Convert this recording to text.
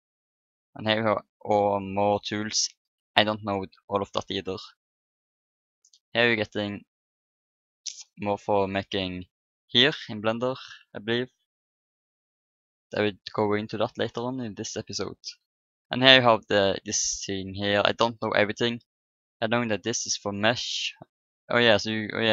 And here we go, more tools. I don't know all of that either. Here you're getting more for making here in Blender, I believe. I will go into that later on in this episode. And here you have this thing here. I don't know everything. I know that this is for mesh. Oh yeah,